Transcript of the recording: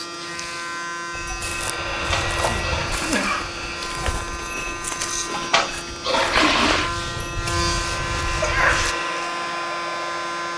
(no speech)